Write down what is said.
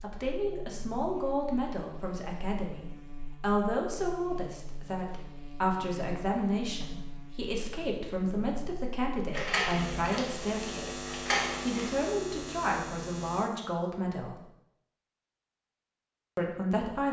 obtaining a small gold medal from the Academy, although so modest that, after the examination, he escaped from the midst of the candidates by a private staircase, he determined to try for the large gold medal. On that island